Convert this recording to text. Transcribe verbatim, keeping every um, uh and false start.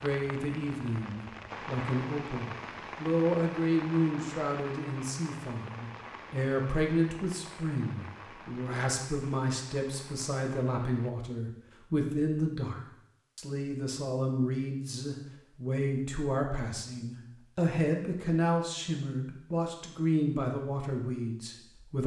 Gray the evening, like an opal, low a grey moon shrouded in sea foam, air pregnant with spring, rasp of my steps beside the lapping water, within the dark, slee the solemn reeds waved to our passing. Ahead the canal shimmered, blotched green by the water weeds,